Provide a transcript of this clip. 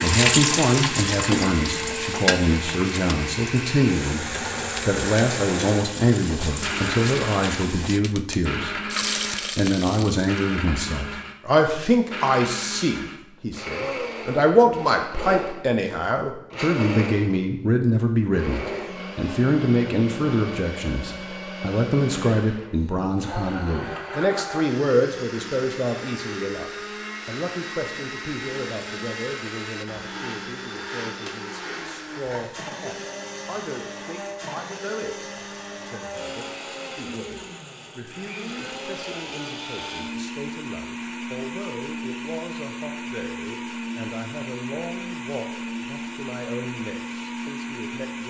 We're having fun and having earnest. She called me Sir John so continually that at last I was almost angry with her, until her eyes were bedewed with tears. And then I was angry with myself. "I think I see," he said, "and I want my pipe anyhow." Thirdly, they gave me Rid Never Be Ridden, and fearing to make any further objections, I let them inscribe it in bronze upon the road. The next 3 words were disposed of easily enough. A lucky question to Peter about the weather, giving him an opportunity to refer to his straw hat. "I don't think I know it," said Herbert, who would, refusing the pressing invitation to stay to lunch, although it was a hot day and I had a long walk back to my own mess, since we had met